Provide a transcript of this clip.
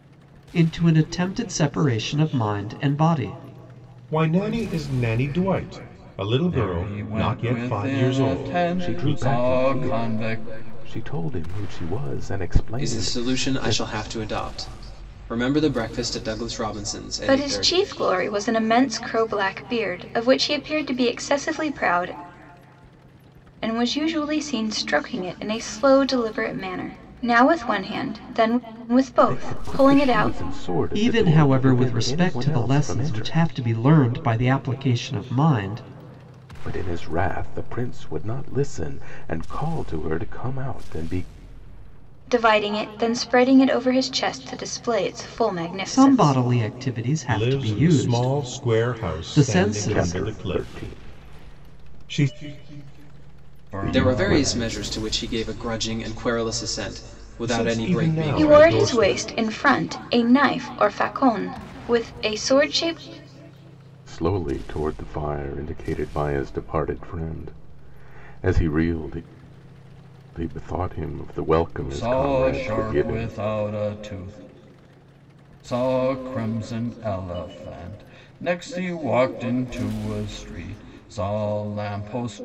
into an attempted separation of mind and body. Why, Nanny is Nanny Dwight, a little girl, not yet 5 years old. She drew back. She told him who she was and explained. Is the solution I shall have to adopt. Remember the breakfast at Douglas Robinson's at 8:30. But his chief glory was an immense crow-black beard, of which he appeared to be excessively proud, and was usually seen stroking it in a slow, deliberate manner, now with one hand, then with both, pulling it out. Even, however, with respect to the lessons which have to be learned by the application of mind. But in his wrath the prince would not listen, and called to her to come out and be dividing it, then spreading it over his chest to display its full magnificence. Some bodily activities have to be used. In a small square house. The senses. There were various measures to which he gave a grudging and querulous assent, without any break being. He wore at his waist in front a knife or facon, with a sword-shaped. Slowly toward the fire indicated by his departed friend. As he reeled, he bethought him of the welcome his comrades would give him. Without a tooth, saw a crimson elephant. Next he walked into a street, saw a lamppost